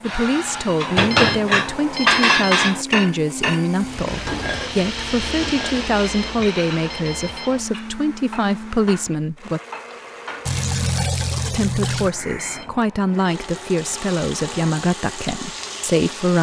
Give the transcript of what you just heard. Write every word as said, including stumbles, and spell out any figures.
The police told me that there were twenty-two thousand strangers in Minato, yet for thirty-two thousand holidaymakers a force of twenty-five policemen were tempered horses, quite unlike the fierce fellows of Yamagata-ken, save for